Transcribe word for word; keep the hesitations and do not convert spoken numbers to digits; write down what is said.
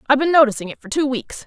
I've been noticing it for two weeks.